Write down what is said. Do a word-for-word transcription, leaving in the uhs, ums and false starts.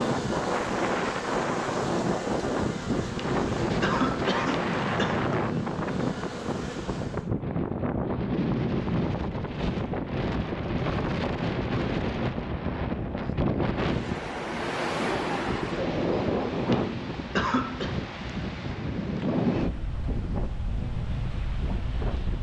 (no speech)